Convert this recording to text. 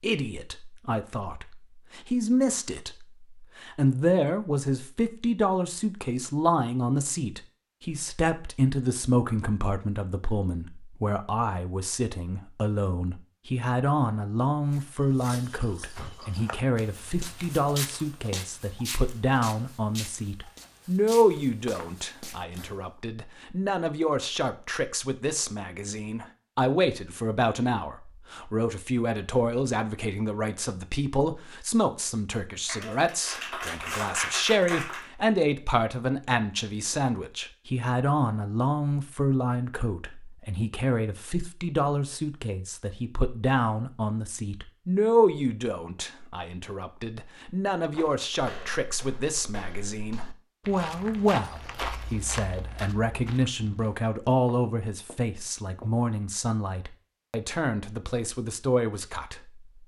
Idiot, I thought. He's missed it. And there was his $50 suitcase lying on the seat. He stepped into the smoking compartment of the Pullman, where I was sitting alone. He had on a long fur-lined coat, and he carried a $50 suitcase that he put down on the seat. "No, you don't," I interrupted. "None of your sharp tricks with this magazine." I waited for about an hour, wrote a few editorials advocating the rights of the people, smoked some Turkish cigarettes, drank a glass of sherry, and ate part of an anchovy sandwich. He had on a long fur-lined coat, and he carried a $50 suitcase that he put down on the seat. "No, you don't," I interrupted. "None of your sharp tricks with this magazine." "Well, well," he said, and recognition broke out all over his face like morning sunlight. I turned to the place where the story was cut.